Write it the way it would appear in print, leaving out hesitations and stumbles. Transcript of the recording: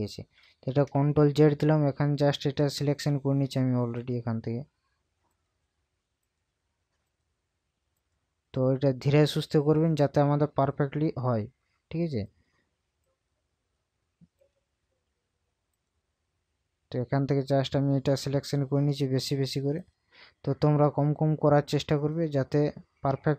গেছে। তো এটা কন্ট্রোল জেড দিলাম, এখান জাস্ট এটা সিলেকশন করে নিচ্ছি আমি অলরেডি এখান থেকে। তো এটা ধীরে সুস্থে করবেন যাতে আমাদের পারফেক্টলি হয়, ঠিক আছে। তো এখান থেকে জাস্ট আমি এটা সিলেকশন করে নিচ্ছি বেশি বেশি করে। তো তোমরা কম কম করার চেষ্টা করবে যাতে পারফেক্ট